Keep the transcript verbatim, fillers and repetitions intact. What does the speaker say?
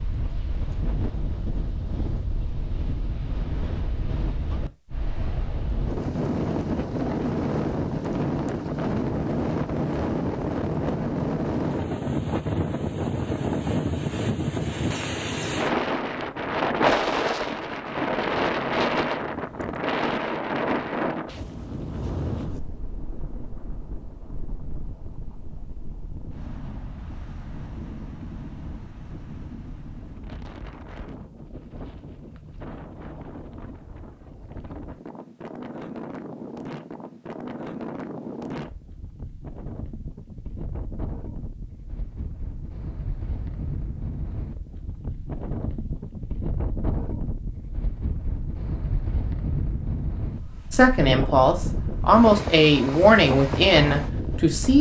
Second impulse, almost a warning within to see